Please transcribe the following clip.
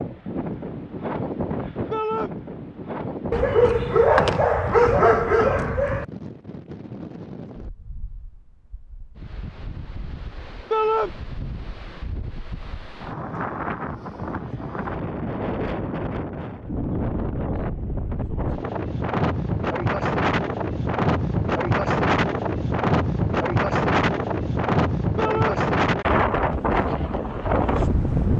(no speech)